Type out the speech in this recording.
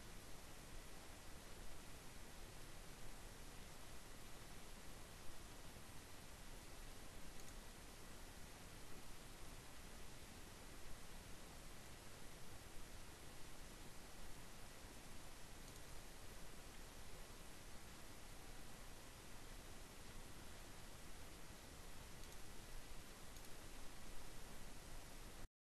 (no speech)